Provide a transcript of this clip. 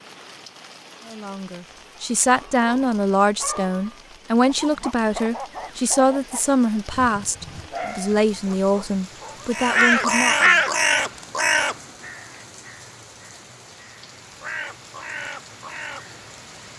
No longer. She sat down on a large stone, and when she looked about her, she saw that the summer had passed. It was late in the autumn, but that one could not.